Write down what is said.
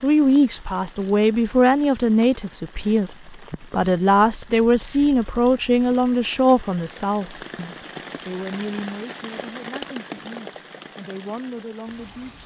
3 weeks passed away before any of the natives appeared, but at last they were seen approaching along the shore from the south. They were nearly naked and had nothing to eat, and they wandered along the beach